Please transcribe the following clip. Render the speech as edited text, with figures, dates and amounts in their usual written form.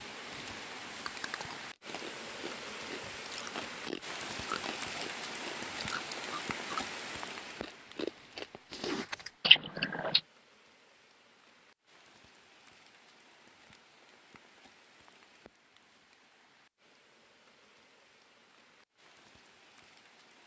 (no speech)